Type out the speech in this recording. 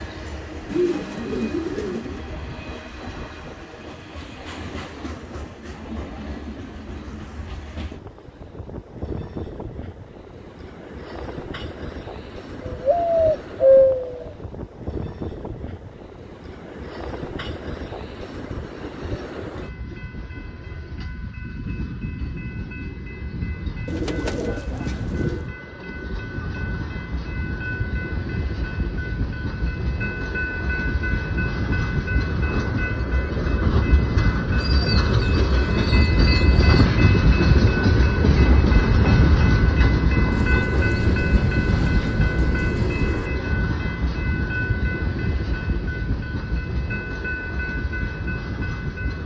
(no speech)